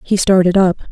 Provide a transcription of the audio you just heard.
He started up,